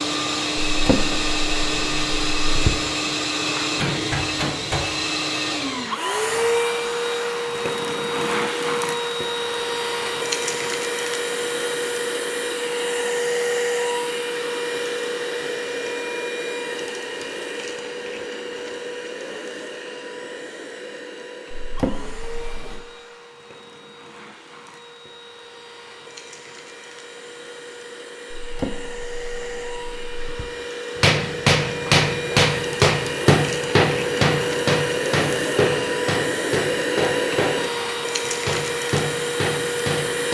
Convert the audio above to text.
(no speech)